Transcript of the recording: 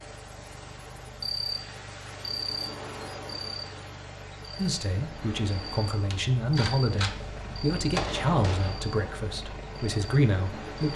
Thursday, which is a confirmation and a holiday, we are to get Charles out to breakfast. Mrs. Greenow looked